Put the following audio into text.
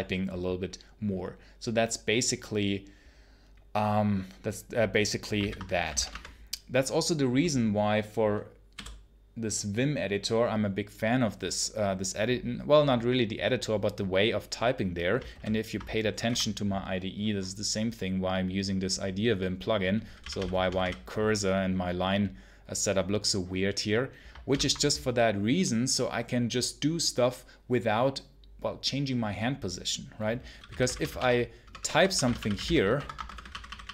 typing a little bit more. So that's basically that. That's also the reason why for this Vim editor, I'm a big fan of this edit. Well, not really the editor, but the way of typing there. And if you paid attention to my IDE, this is the same thing why I'm using this IdeaVim plugin. So why my cursor and my line setup looks so weird here, which is just for that reason. So I can just do stuff without, well, changing my hand position, right? Because if I type something here,